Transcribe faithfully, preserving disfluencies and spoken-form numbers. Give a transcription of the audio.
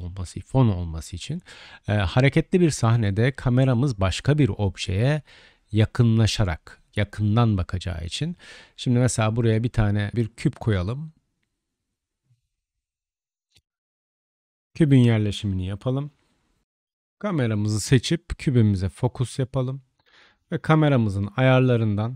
olması, fon olması için e, hareketli bir sahnede kameramız başka bir objeye yakınlaşarak, yakından bakacağı için. Şimdi mesela buraya bir tane bir küp koyalım. Kübün yerleşimini yapalım. Kameramızı seçip kübümüze fokus yapalım. Ve kameramızın ayarlarından